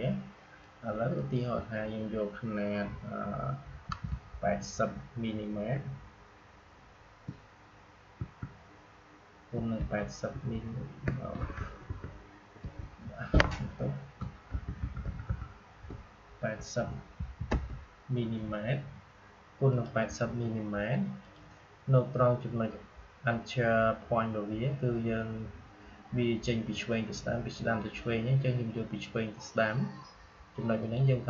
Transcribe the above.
ឥឡូវឧទាហរណ៍ថាយើងយកຂະຫນាត80 មីលីម៉ែត្រគុណនឹង80 មីលីម៉ែត្រ80 មីលីម៉ែត្រគុណនឹង80 មីលីម៉ែត្រនៅត្រង់ចំណុច anchor point របស់វាគឺយើងវាចេញពីឆ្វេងទៅស្ដាំពីស្ដាំទៅឆ្វេងអញ្ចឹងយើងយកពីឆ្វេងទៅស្ដាំចំណុចនេះយើង